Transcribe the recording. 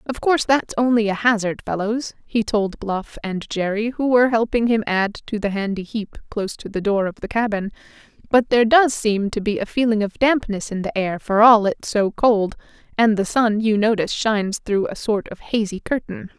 "Of course that's only a hazard, fellows," he told Bluff and Jerry, who were helping him add to the handy heap close to the door of the cabin. "But there does seem to be a feeling of dampness in the air for all it's so cold, and the sun, you notice, shines through a sort of hazy curtain.